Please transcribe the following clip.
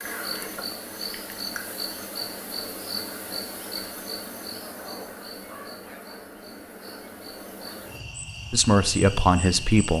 His mercy upon his people.